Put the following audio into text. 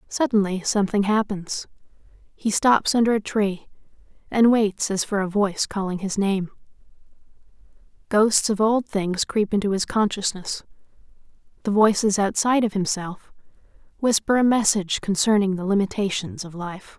Suddenly, something happens. He stops under a tree and waits as for a voice calling his name. Ghosts of old things creep into his consciousness. The voices outside of himself whisper a message concerning the limitations of life.